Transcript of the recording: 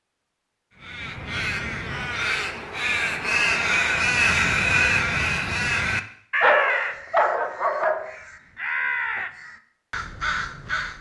(no speech)